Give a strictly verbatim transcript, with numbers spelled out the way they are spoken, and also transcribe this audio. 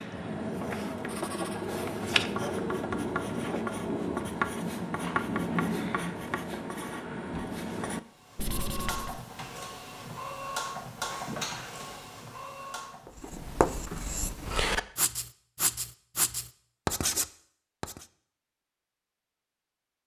(no speech)